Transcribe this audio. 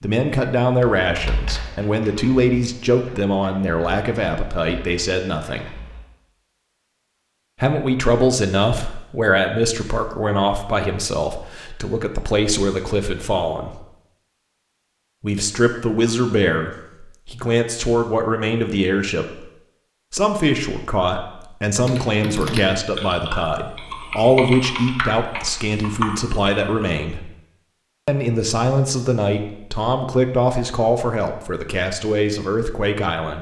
The men cut down their rations, and when the two ladies joked them on their lack of appetite, they said nothing. "Haven't we troubles enough?" Whereat Mr. Parker went off by himself to look at the place where the cliff had fallen. "We've stripped the Whizzer bare." He glanced toward what remained of the airship. Some fish were caught, and some clams were cast up by the tide, all of which eked out the scanty food supply that remained. And in the silence of the night, Tom clicked off his call for help for the castaways of Earthquake Island.